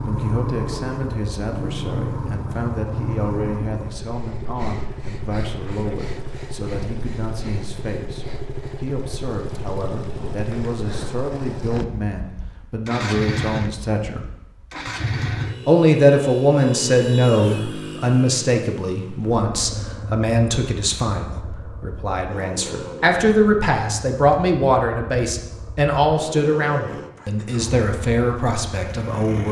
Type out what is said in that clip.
Don Quixote examined his adversary and found that he already had his helmet on and visor lowered, so that he could not see his face. He observed, however, that he was a sturdily built man, but not very tall in stature. Only that if a woman said no unmistakably once, a man took it as final, replied Ransford. After the repast, they brought me water in a basin, and all stood around me. And is there a fairer prospect of old